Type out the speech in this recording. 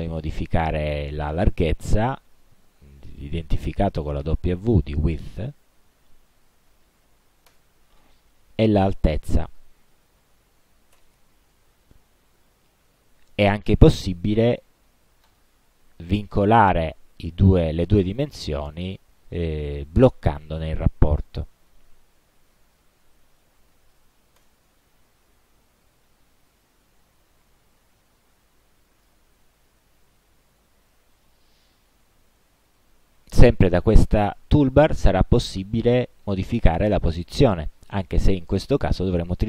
di modificare la larghezza, identificato con la W di width, e l'altezza. È anche possibile vincolare le due dimensioni bloccandone il rapporto. Sempre da questa toolbar sarà possibile modificare la posizione, anche se in questo caso dovremo utilizzare